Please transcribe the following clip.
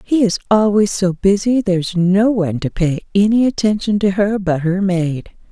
He is always so busy there's no one to pay any attention to her but her maid.